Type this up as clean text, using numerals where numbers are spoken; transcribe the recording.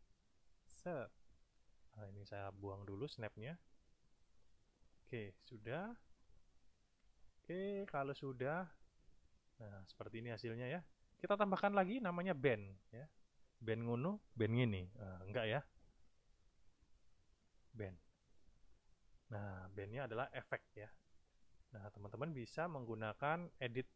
Set. Nah, ini saya buang dulu snapnya. Oke, sudah. Oke, kalau sudah, nah seperti ini hasilnya ya. Kita tambahkan lagi namanya band ya. Band ngono, band gini. Enggak ya. Band. Nah, bandnya adalah efek ya. Nah, teman-teman bisa menggunakan edit